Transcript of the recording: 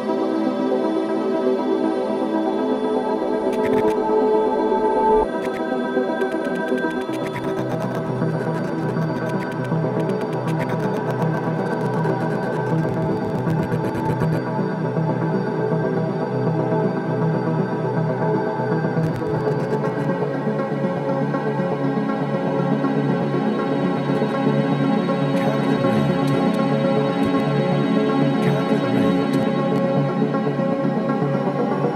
(no speech)